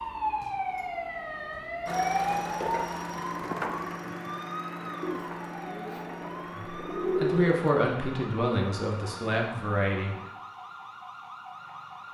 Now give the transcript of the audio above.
And 3 or 4 unpainted dwellings of the slab variety.